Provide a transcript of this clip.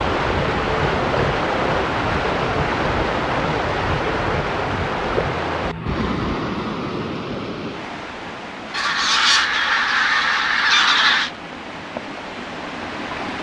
(no speech)